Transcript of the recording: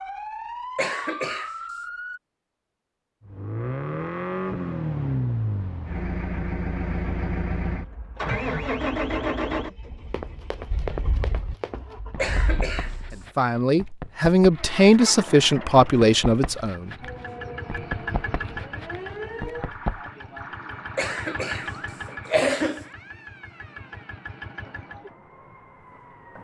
And finally, having obtained a sufficient population of its own,